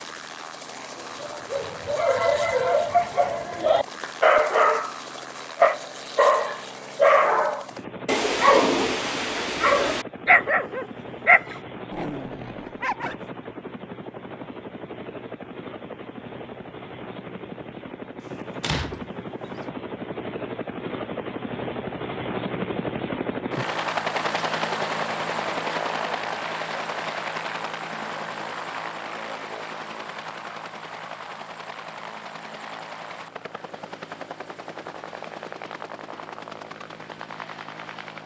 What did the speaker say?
(no speech)